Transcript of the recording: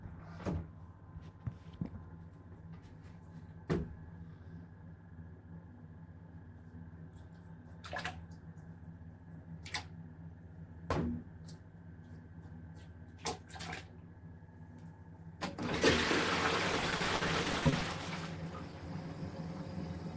(no speech)